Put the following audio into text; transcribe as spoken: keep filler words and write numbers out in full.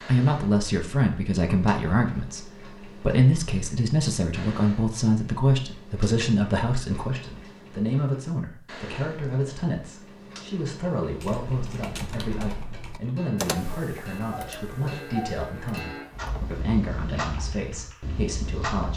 I am not the less your friend because I combat your arguments. But in this case, it is necessary to look on both sides of the question. The position of the house in question, the name of its owner, the character of its tenants. She was thoroughly well posted up on every item, and willingly imparted her knowledge with much detail and time. A look of anger on Diana's face hastened to apologize.